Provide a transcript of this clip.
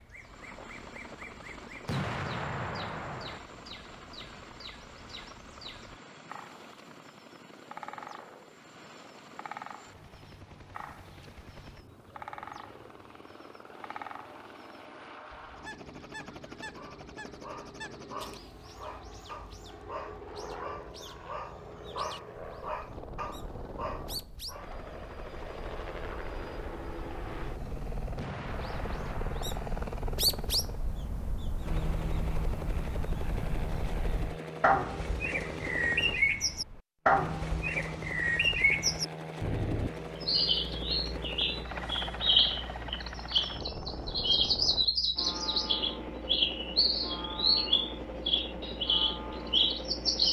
(no speech)